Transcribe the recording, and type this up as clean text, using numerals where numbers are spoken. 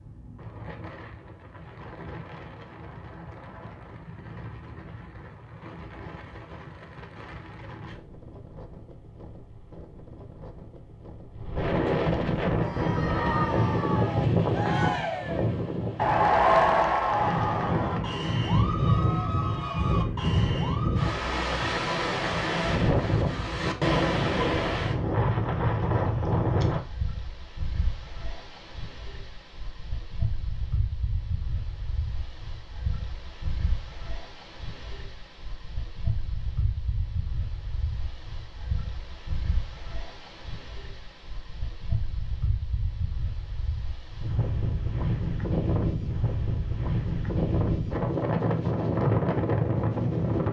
(no speech)